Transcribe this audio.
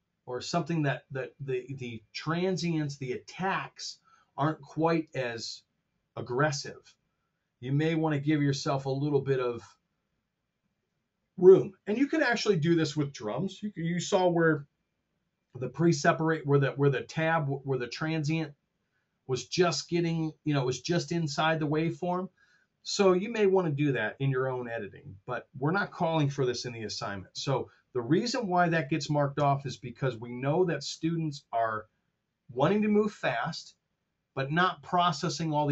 or something that the transients, the attacks aren't quite as aggressive, you may want to give yourself a little bit of room. And you can actually do this with drums. You saw where the pre-separate, where the tab, where the transient was just getting, you know, it was just inside the waveform. So you may want to do that in your own editing, but we're not calling for this in the assignment. So the reason why that gets marked off is because we know that students are wanting to move fast, but not processing all the